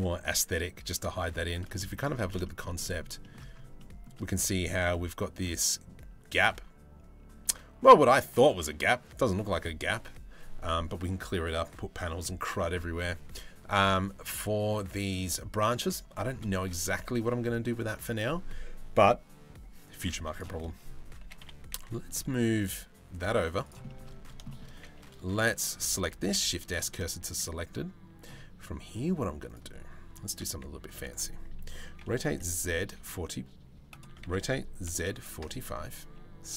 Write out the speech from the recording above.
more aesthetic just to hide that in, because if we kind of have a look at the concept, we can see how we've got this gap. Well, what I thought was a gap. It doesn't look like a gap, but we can clear it up, put panels and crud everywhere. For these branches, I don't know exactly what I'm going to do with that for now, but future market problem. Let's move that over. Let's select this, Shift S, cursor to selected. From here, what I'm going to do, let's do something a little bit fancy. Rotate Z 40, rotate Z 45,